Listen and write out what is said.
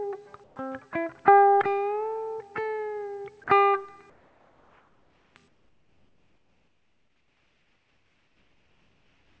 (no speech)